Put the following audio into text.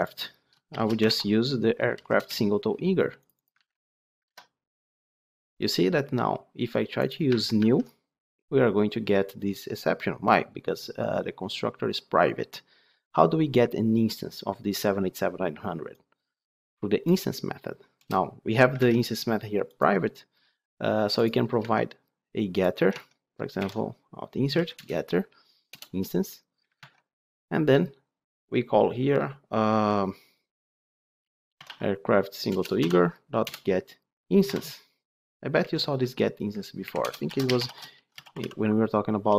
aircraft. I will just use the aircraft singleton eager. You see that now, if I try to use new, we are going to get this exception. Why? Because the constructor is private. How do we get an instance of the 787-900? Through the instance method. Now, we have the instance method here private, so we can provide a getter. For example, out insert, getter, instance. And then we call here aircraft singleton eager dot get instance. I bet you saw this get instance before. I think it was when we were talking about